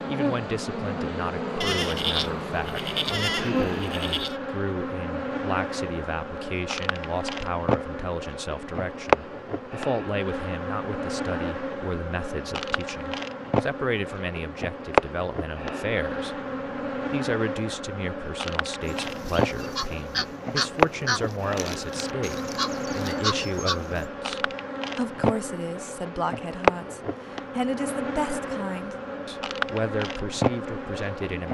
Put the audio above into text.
even when discipline did not accrue as a matter of fact, and the people even grew in laxity of application and lost power of intelligent self-direction, the fault lay with him, not with the study or the methods of teaching. Separated from any objective development of affairs, these are reduced to mere personal states of pleasure or pain. His fortunes are more or less at stake in the issue of events. Of course it is, said Blockhead Hans, and it is the best kind. Whether perceived or presented in a